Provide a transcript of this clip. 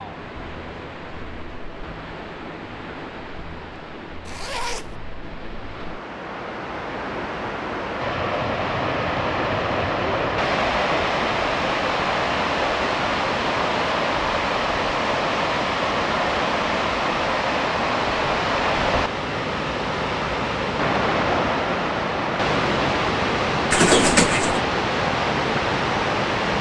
(no speech)